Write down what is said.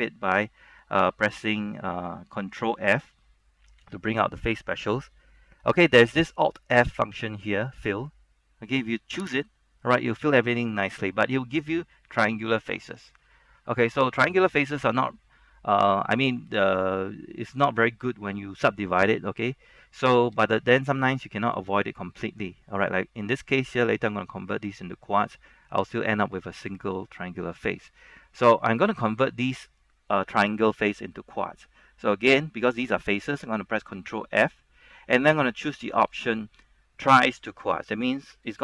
it by pressing Control F to bring out the face specials. Okay, there's this Alt F function here, fill. Okay, if you choose it, alright, you'll fill everything nicely, but it'll give you triangular faces. Okay, so triangular faces are not, it's not very good when you subdivide it. Okay, so but then sometimes you cannot avoid it completely. Alright, like in this case here, later I'm going to convert these into quads. I'll still end up with a single triangular face. So I'm going to convert these triangle face into quads. So again, because these are faces, I'm going to press Control F, and then I'm going to choose the option tries to quads. That means it's going